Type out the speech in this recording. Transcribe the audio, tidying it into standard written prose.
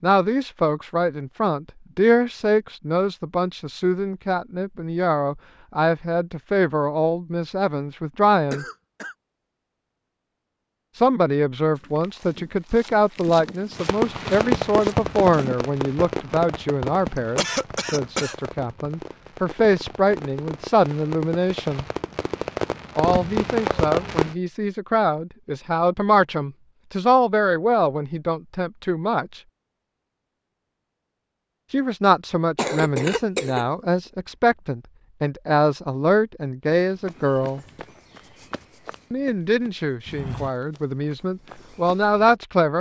Now these folks right in front, dear sakes knows the bunch of soothin' catnip and yarrow I've had to favor old Miss Evans with dryin'. Somebody observed once that you could pick out the likeness of most every sort of a foreigner when you looked about you in our parish, said Sister Kaplan, her face brightening with sudden illumination. All he thinks of when he sees a crowd is how to march 'em. 'Tis all very well when he don't tempt too much. She was not so much reminiscent now as expectant, and as alert and gay as a girl. "Mean, didn't you?" she inquired, with amusement. "Well, now that's clever.